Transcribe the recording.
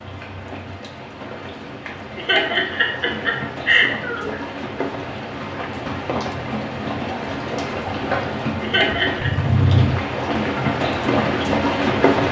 (no speech)